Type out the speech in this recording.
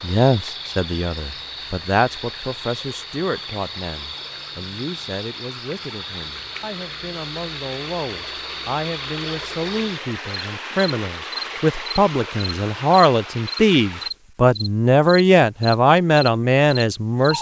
"Yes," said the other, "but that's what Professor Stuart taught men, and you said it was wicked of him. I have been among the lowest. I have been with saloon keepers and criminals, with publicans and harlots and thieves, but never yet have I met a man as merciful